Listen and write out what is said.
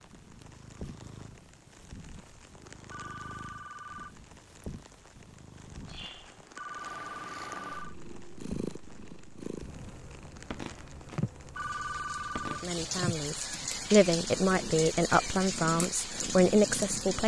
Many families living, it might be in upland farms or in inaccessible places.